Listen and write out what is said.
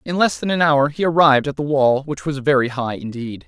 In less than an hour, he arrived at the wall, which was very high indeed.